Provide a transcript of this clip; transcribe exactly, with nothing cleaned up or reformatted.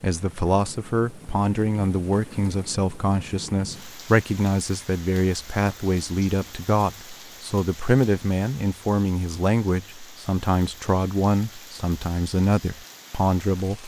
as the philosopher, pondering on the workings of self-consciousness, recognizes that various pathways lead up to God. So the primitive man, in forming his language, sometimes trod one, sometimes another, ponderable,